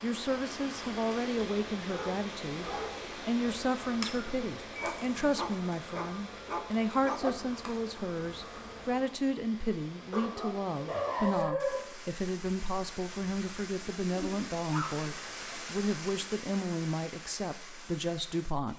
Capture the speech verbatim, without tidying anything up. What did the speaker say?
Your services have already awakened her gratitude, and your sufferings her pity. And trust me, my friend, in a heart so sensible as hers, gratitude and pity lead to love. Pinard, if it had been possible for him to forget the benevolent Valancourt, would have wished that Emily might accept the just Du Pont.